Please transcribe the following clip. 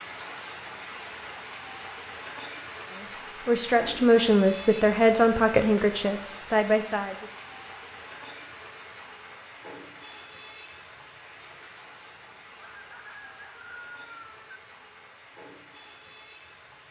were stretched motionless with their heads on pocket handkerchiefs, side by side.